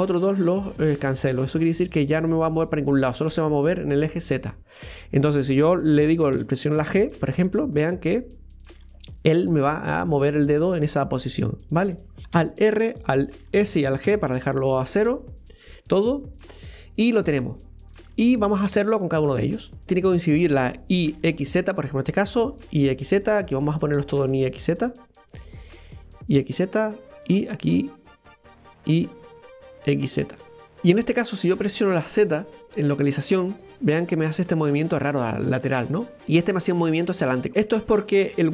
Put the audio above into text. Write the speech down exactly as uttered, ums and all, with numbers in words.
otros dos los eh, cancelo. Eso quiere decir que ya no me va a mover para ningún lado, solo se va a mover en el eje Z. Entonces si yo le digo, presiono la G, por ejemplo, vean que él me va a mover el dedo en esa posición, ¿vale? Al R, al S y al G para dejarlo a cero, todo, y lo tenemos. Y vamos a hacerlo con cada uno de ellos. Tiene que coincidir la I X Z, por ejemplo en este caso, I X Z, aquí vamos a ponerlos todos en I X Z, I X Z y aquí I X Z. Y en este caso, si yo presiono la Z en localización, vean que me hace este movimiento raro lateral, ¿no? Y este me hacía un movimiento hacia adelante. Esto es porque el